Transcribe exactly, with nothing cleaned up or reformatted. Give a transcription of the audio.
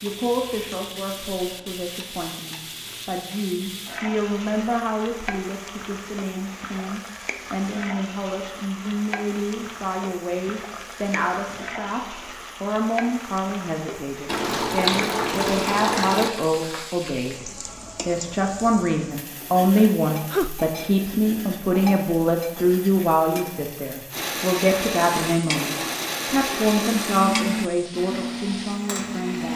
You post a short word post to get your quantity. But you, you'll remember how your playlist because the name came and the name colors nearly got your way, then out of the shop. For a moment, Carly hesitated. Then, with a half-muttered oath, obeyed. There's just one reason, only one, that keeps me from putting a bullet through you while you sit there. We'll get to that in a moment. Pat formed himself into a sort of sing-song refrain that